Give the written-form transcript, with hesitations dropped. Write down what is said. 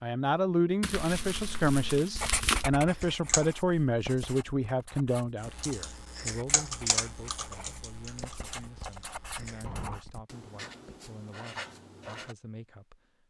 I am not alluding to unofficial skirmishes and unofficial predatory measures which we have condoned out here. They rolled into the yard both sides while Yin was stopping the sun and Mandarin were stopping to watch the people in the water. That was the makeup.